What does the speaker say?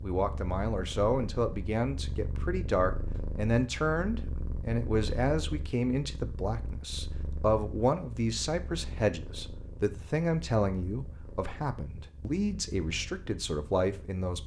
We walked a mile or so until it began to get pretty dark, and then turned, and it was as we came into the blackness of one of these cypress hedges that the thing I'm telling you of happened. Leads a restricted sort of life in those